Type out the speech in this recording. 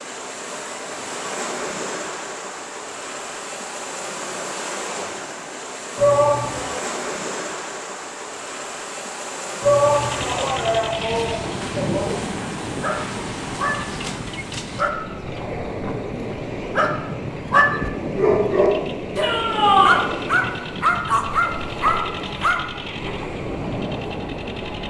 (no speech)